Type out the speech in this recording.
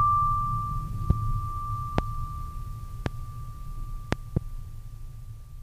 (no speech)